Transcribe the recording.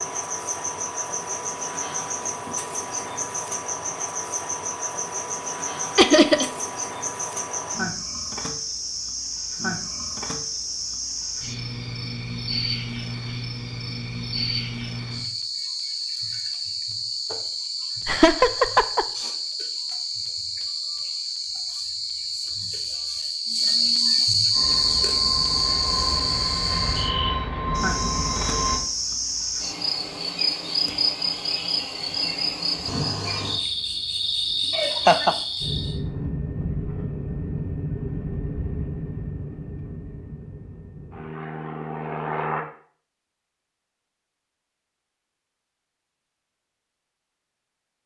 (no speech)